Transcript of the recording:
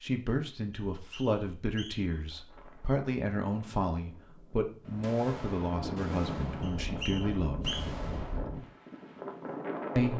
She burst into a flood of bitter tears, partly at her own folly, but more for the loss of her husband, whom she dearly loved.